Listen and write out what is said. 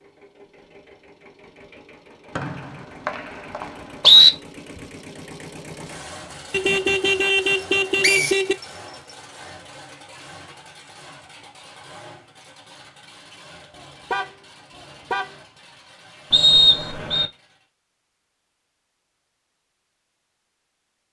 (no speech)